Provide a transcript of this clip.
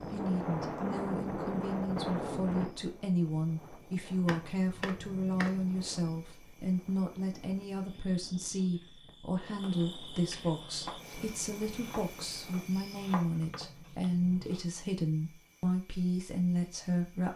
No inconvenience will follow to anyone if you are careful to rely on yourself and not let any other person see or handle this box. It's a little box with my name on it, and it is hidden. My piece, and lets her wrap